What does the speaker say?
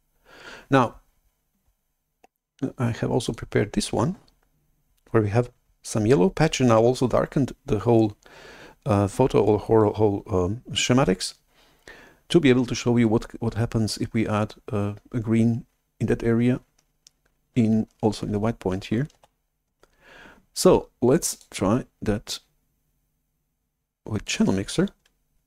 Now, I have also prepared this one, where we have some yellow patch, and now also darkened the whole photo or whole schematics, to be able to show you what happens if we add a green in that area, also in the white point here. So let's try that with Channel Mixer.